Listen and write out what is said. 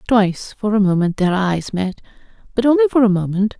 Twice, for a moment, their eyes met, but only for a moment.